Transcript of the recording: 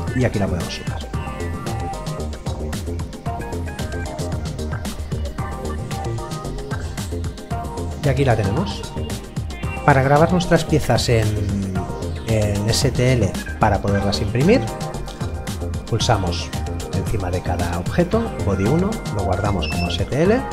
y aquí la podemos soltar. Y aquí la tenemos. Para grabar nuestras piezas en STL para poderlas imprimir, pulsamos encima de cada objeto, body 1, lo guardamos como STL